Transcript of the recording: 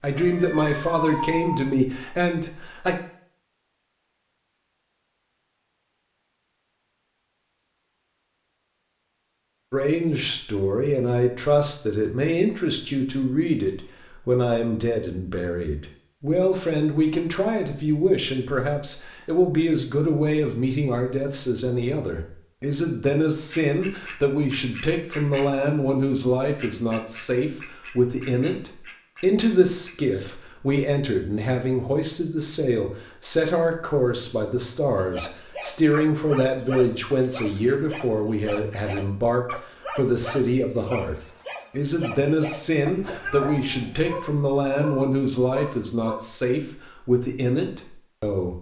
I dreamed that my father came to me, and I strange story, and I trust that it may interest you to read it when I am dead and buried. Well, friend, we can try it if you wish, and perhaps it will be as good a way of meeting our deaths as any other. Is it then a sin that we should take from the land one whose life is not safe within it? Into this skiff we entered, and having hoisted the sail, set our course by the stars, steering for that village whence a year before we had embarked for the city of the heart. Is it then a sin that we should take from the land one whose life is not safe within it? No.